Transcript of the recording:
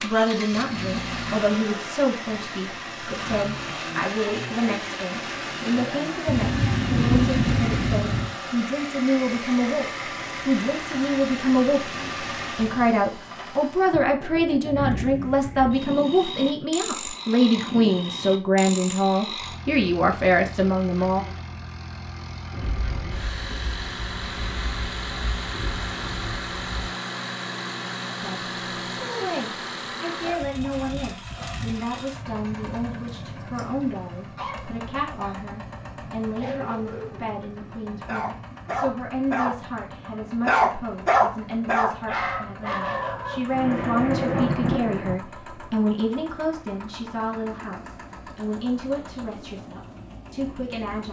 The brother did not drink, although he was so thirsty, but said, "I will wait for the next one." When they came to the next, he leaned in to him, saying, "Who drinks of me will become a wolf. Who drinks of me will become a wolf," and cried out, "O brother, I pray thee do not drink, lest thou become a wolf and eat me up." "Lady Queen, so grand and tall, here you are fairest among them all." "Go away, I dare let no one in." When that was done, the old witch took her own daughter, put a cap on her, and laid her on the bed in the queen's room. So her envious heart had as much repose as an envious heart can have any. She ran as long as her feet could carry her, and when evening closed in, she saw a little house, and went into it to rest herself. Too quick and agile